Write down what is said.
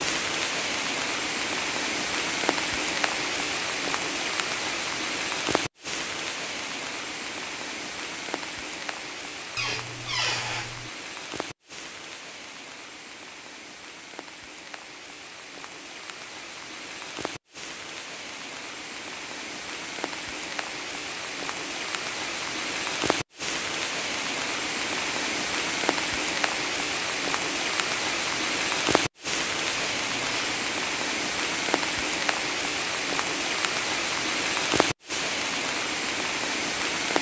(no speech)